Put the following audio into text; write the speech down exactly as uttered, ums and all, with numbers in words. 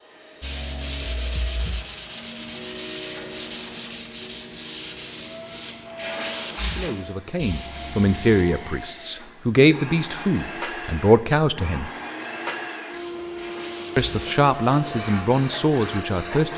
Blows of a cane from inferior priests, who gave the beast food and brought cows to him. Of sharp lances and bronze swords which are thirsty